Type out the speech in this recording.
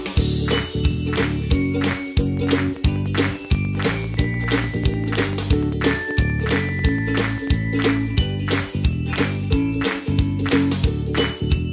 (no speech)